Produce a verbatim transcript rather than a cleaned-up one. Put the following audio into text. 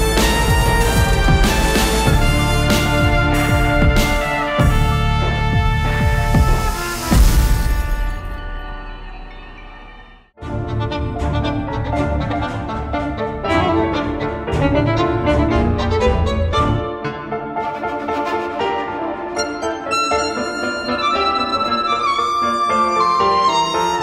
(no speech)